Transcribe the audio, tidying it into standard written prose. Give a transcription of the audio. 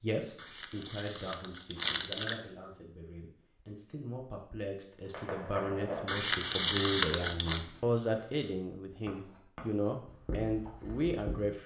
Yes, inquired Darwin speaking, with another elanced Berin, and still more perplexed as to the baronet's motive for bringing the young man. I was at Ealing with him, you know, and we are great friends.